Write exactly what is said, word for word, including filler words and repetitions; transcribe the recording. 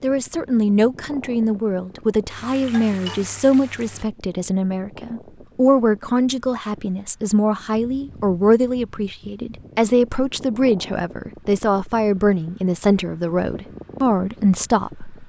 There is certainly no country in the world where the tie of marriage is so much respected as in America, or where conjugal happiness is more highly or worthily appreciated. As they approached the bridge, however, they saw a fire burning in the center of the road. "Hard and stop,"